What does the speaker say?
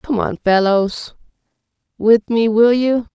Come on, fellows. With me, will you?